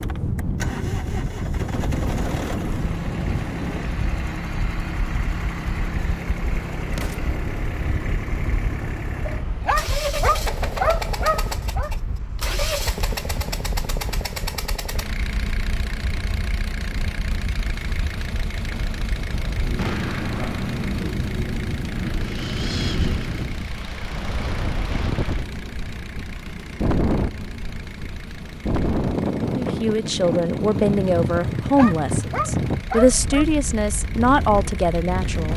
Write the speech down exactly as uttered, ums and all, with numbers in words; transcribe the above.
Hewitt children were bending over, homeless, with a studiousness not altogether natural.